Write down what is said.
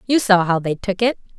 You saw how they took it.